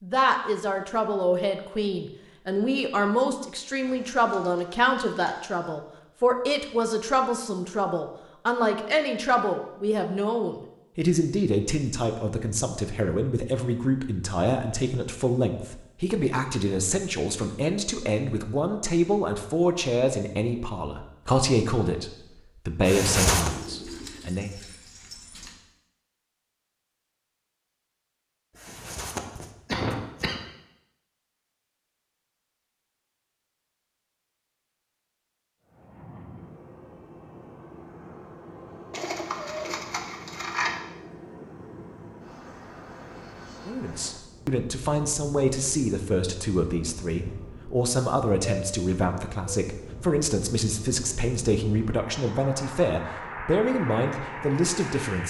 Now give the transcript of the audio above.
That is our trouble, O head queen, and we are most extremely troubled on account of that trouble, for it was a troublesome trouble, unlike any trouble we have known. It is indeed a tintype of the consumptive heroine, with every group entire and taken at full length. He can be acted in essentials from end to end with 1 table and 4 chairs in any parlour. Cartier called it the Bay of St. Helens, and they... to find some way to see the first 2 of these 3, or some other attempts to revamp the classic. For instance, Mrs. Fisk's painstaking reproduction of Vanity Fair, bearing in mind the list of differences